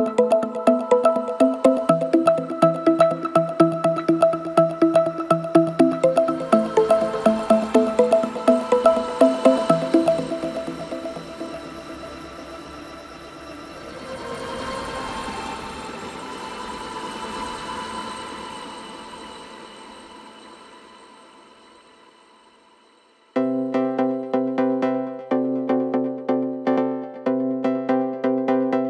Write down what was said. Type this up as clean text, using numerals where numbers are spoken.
(no speech)